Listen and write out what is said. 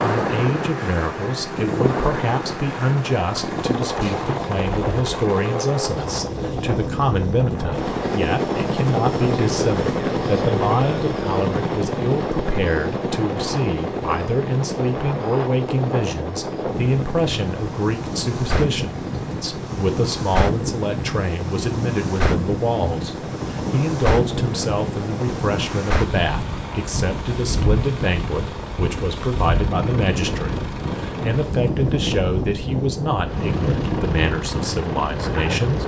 In an age of miracles, it would perhaps be unjust to dispute the claim of the historian's essence to the common benefit. Yet it cannot be dissembled that the mind of Alaric was ill prepared to receive, either in sleeping or waking visions, the impression of Greek superstition. With a small and select train was admitted within the walls. He indulged himself in the refreshment of the bath, accepted a splendid banquet, which was provided by the magistrate, and affected to show that he was not ignorant of the manners of civilized nations.